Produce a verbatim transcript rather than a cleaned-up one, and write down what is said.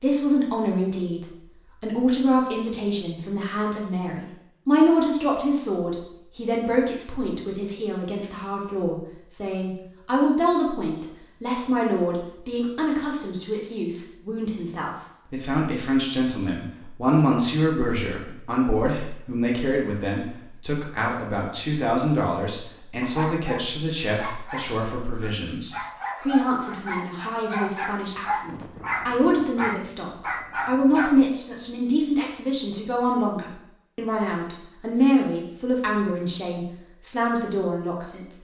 This was an honour indeed, an autograph invitation from the hand of Mary. My lord has dropped his sword. He then broke its point with his heel against the hard floor, saying, "I will dull the point, lest my lord, being unaccustomed to its use, wound himself." They found a French gentleman, one Monsieur Berger, on board, whom they carried with them, took out about two thousand dollars, and sold the ketch to the chef ashore for provisions. Queen answered for me in a high-voiced Spanish accent. I ordered the music stopped. I will not permit such an indecent exhibition to go on longer. And ran out, and Mary, full of anger and shame, slammed the door and locked it.